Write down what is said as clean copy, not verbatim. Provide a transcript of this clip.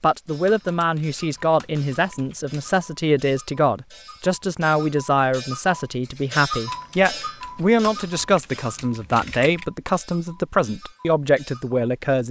but the will of the man who sees God in his essence of necessity adheres to God, just as now we desire of necessity to be happy. Yet, we are not to discuss the customs of that day, but the customs of the present. The object of the will occurs